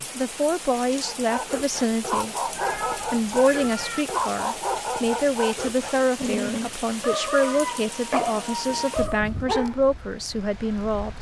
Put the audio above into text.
The 4 boys left the vicinity, and boarding a streetcar, made their way to the thoroughfare upon which were located the offices of the bankers and brokers who had been robbed.